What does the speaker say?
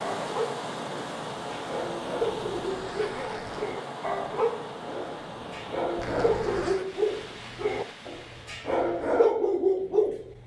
(no speech)